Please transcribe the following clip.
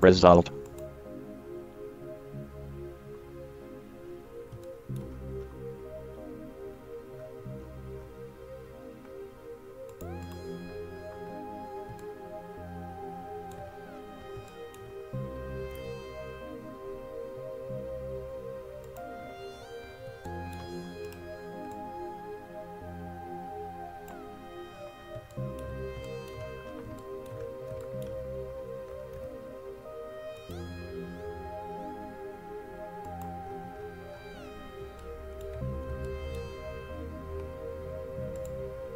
Result.